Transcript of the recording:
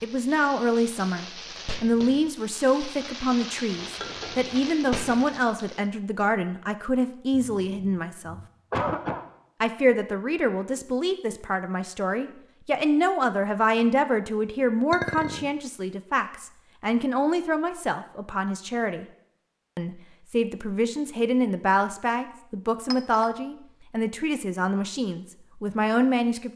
It was now early summer, and the leaves were so thick upon the trees that even though someone else had entered the garden, I could have easily hidden myself. I fear that the reader will disbelieve this part of my story, yet in no other have I endeavored to adhere more conscientiously to facts, and can only throw myself upon his charity. Save the provisions hidden in the ballast bags, the books of mythology, and the treatises on the machines, with my own manuscript